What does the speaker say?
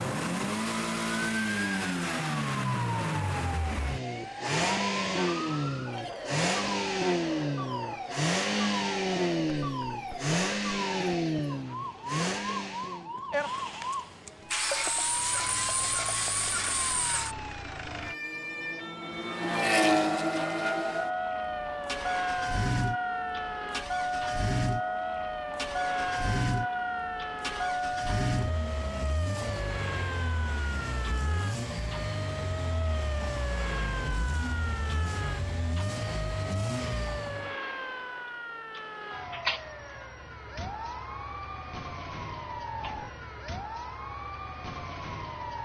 (no speech)